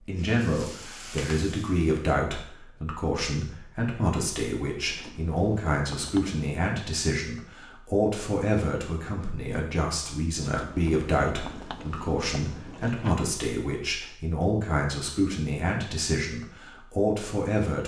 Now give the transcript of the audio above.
In general, there is a degree of doubt and caution and modesty which, in all kinds of scrutiny and decision, ought forever to accompany a just reasoner. Degree of doubt and caution and modesty which, in all kinds of scrutiny and decision, ought forever